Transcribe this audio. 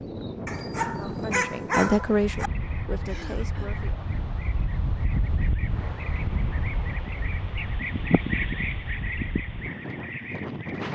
of furnishing and decoration with the taste-worthy of